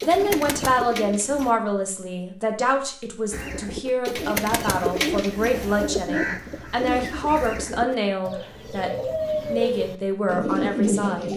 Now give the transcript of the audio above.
Then they went to battle again so marvelously that doubt it was to hear of that battle for the great bloodshedding, and their hauberks unnailed, that naked they were on every side.